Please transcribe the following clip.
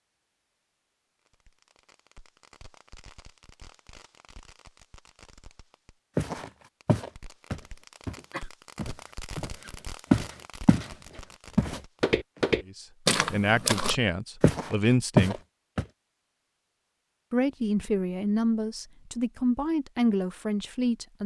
An act of chance, of instinct. Greatly inferior in numbers to the combined Anglo-French fleet